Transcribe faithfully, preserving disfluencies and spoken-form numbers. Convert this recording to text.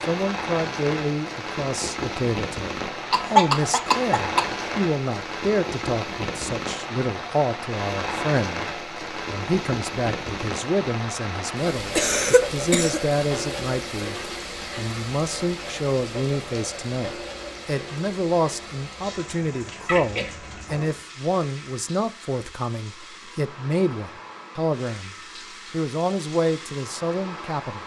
Someone cried gaily across the table to her. "Oh, Miss Claire, you will not dare to talk with such little awe to our friend. When he comes back with his ribbons and his medals, it isn't as bad as it might be, and you mustn't show a gloomy face tonight." It never lost an opportunity to crow, and if one was not forthcoming, it made one. Telegram. He was on his way to the southern capital.